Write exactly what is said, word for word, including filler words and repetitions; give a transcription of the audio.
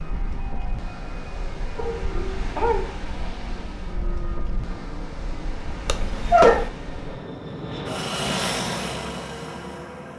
(no speech)